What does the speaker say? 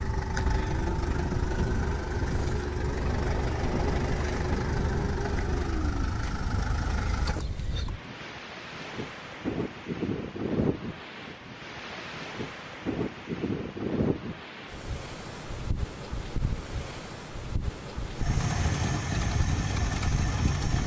(no speech)